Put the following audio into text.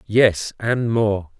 Yes, and more.